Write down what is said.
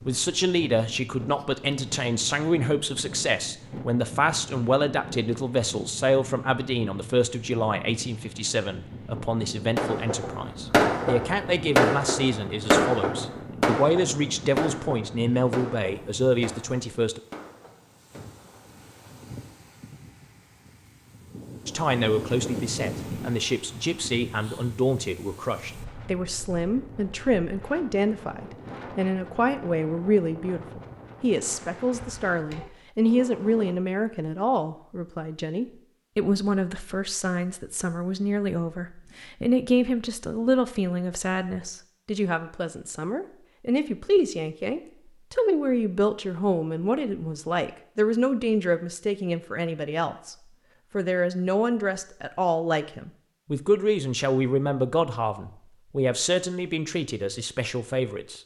With such a leader, she could not but entertain sanguine hopes of success when the fast and well-adapted little vessel sailed from Aberdeen on the 1st of July 1857 upon this eventful enterprise. The account they give of last season is as follows. The whalers reached Devil's Point near Melville Bay as early as the 21st time they were closely beset, and the ships Gypsy and Undaunted were crushed. They were slim and trim and quite dandified, and in a quiet way were really beautiful. "He is Speckles the Starling, and he isn't really an American at all," replied Jenny. It was one of the first signs that summer was nearly over, and it gave him just a little feeling of sadness. "Did you have a pleasant summer? And if you please, Yank-Yank, tell me where you built your home and what it was like. There was no danger of mistaking him for anybody else, for there is no one dressed at all like him." With good reason shall we remember Godhavn. We have certainly been treated as his special favourites.